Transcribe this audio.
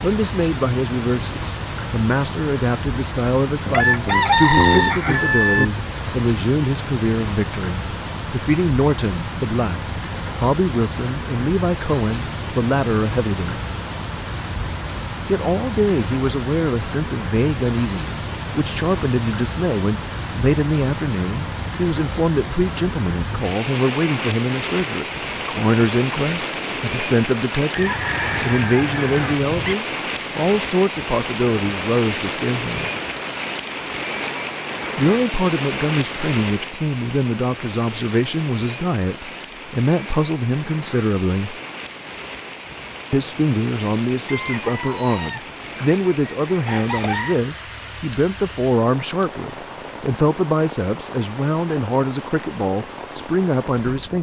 When dismayed by his reverses, the master adapted the style of his fighting to his physical disabilities and resumed his career of victory, defeating Norton, the Black, Bobby Wilson, and Levi Cohen, the latter a heavyweight. Yet all day he was aware of a sense of vague uneasiness, which sharpened into dismay when, late in the afternoon, he was informed that 3 gentlemen had called and were waiting for him in the surgery. Coroner's inquest, the descent of detectives, an invasion of angry elephants, all sorts of possibilities rose to scare him. The only part of Montgomery's training which came within the doctor's observation was his diet, and that puzzled him considerably. His fingers on the assistant's upper arm, then with his other hand on his wrist, he bent the forearm sharply, and felt the biceps, as round and hard as a cricket ball, spring up under his fingers.